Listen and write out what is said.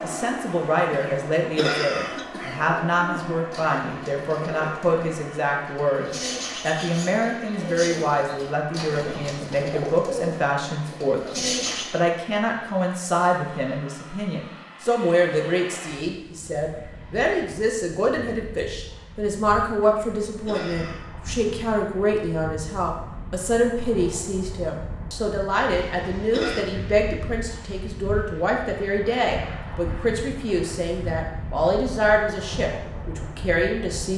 A sensible writer has lately observed, I have not his word by me, therefore cannot quote his exact words, that the Americans very wisely let the Europeans make their books and fashions for them. But I cannot coincide with him in this opinion. Somewhere in the Great Sea, he said, there exists a golden-headed fish. But as Monica wept for disappointment, she had counted greatly on his help. A sudden pity seized him. So delighted at the news that he begged the prince to take his daughter to wife that very day. But the prince refused, saying that all he desired was a ship which would carry him to sea